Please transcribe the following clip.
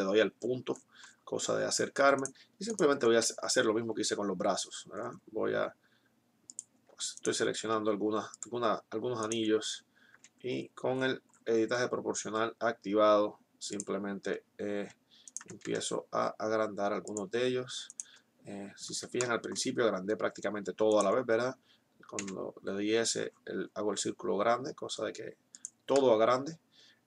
le doy al punto, cosa de acercarme, y simplemente voy a hacer lo mismo que hice con los brazos, ¿verdad? Estoy seleccionando algunos anillos y con el editaje proporcional activado simplemente empiezo a agrandar algunos de ellos. Si se fijan, al principio agrandé prácticamente todo a la vez, ¿verdad? Cuando le di hago el círculo grande, cosa de que todo agrande.